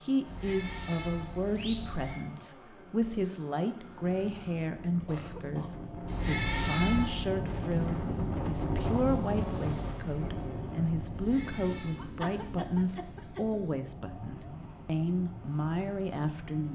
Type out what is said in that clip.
He is of a worthy presence, with his light gray hair and whiskers, his fine shirt frill, his pure white waistcoat, and his blue coat with bright buttons always buttoned. Same miry afternoon.